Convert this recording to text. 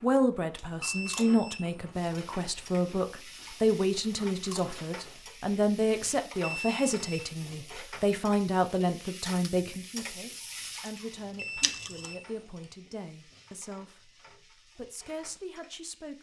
Well-bred persons do not make a bare request for a book. They wait until it is offered, and then they accept the offer hesitatingly. They find out the length of time they can keep it, and return it punctually at the appointed day. Herself. But scarcely had she spoken